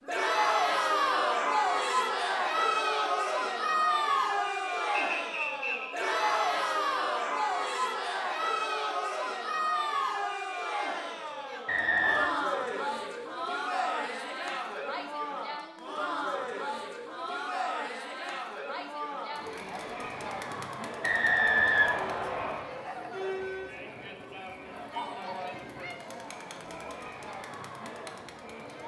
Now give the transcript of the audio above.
(no speech)